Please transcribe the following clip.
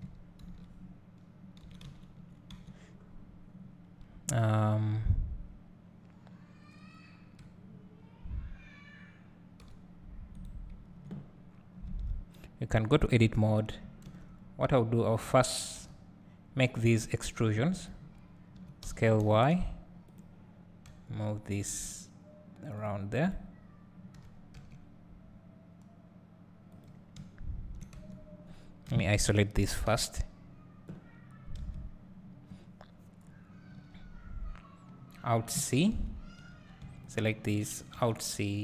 You can go to edit mode. What I'll do, I'll first make these extrusions, scale Y, move this around there. Let me isolate this first. Alt C, select this, Alt C,